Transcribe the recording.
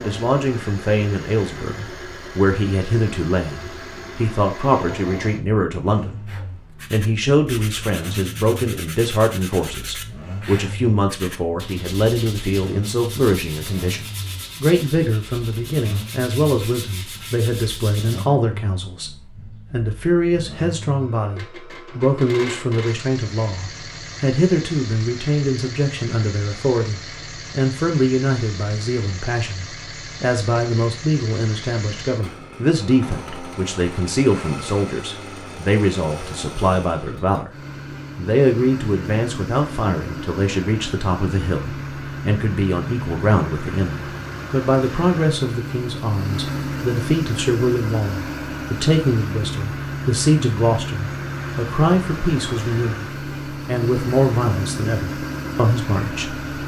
Dislodging from Fane and Aylesbury, where he had hitherto lain, he thought proper to retreat nearer to London, and he showed to his friends his broken and disheartened forces, which a few months before he had led into the field in so flourishing a condition. Great vigor from the beginning, as well as wisdom, they had displayed in all their counsels, and a furious, headstrong body, broken loose from the restraint of law, had hitherto been retained in subjection under their authority, and firmly united by zeal and passion, as by the most legal and established government. This defect, which they concealed from the soldiers, they resolved to supply by their valor. They agreed to advance without firing till they should reach the top of the hill, and could be on equal ground with the enemy. But by the progress of the king's arms, the defeat of Sir William Waller, the taking of Bristol, the siege of Gloucester, a cry for peace was renewed, and with more violence than ever, on his march.